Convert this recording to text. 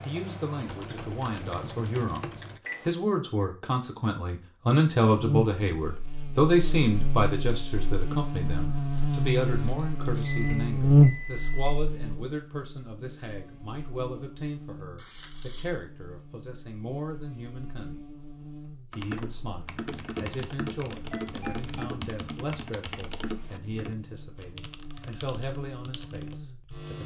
He used the language of the Wyandots or Hurons. His words were, consequently, unintelligible to Heyward, though they seemed, by the gestures that accompanied them, to be uttered more in courtesy than anger. The squalid and withered person of this hag might well have obtained for her the character of possessing more than human cunning. He even smiled, as if in joy at having found death less dreadful than he had anticipated, and fell heavily on his face.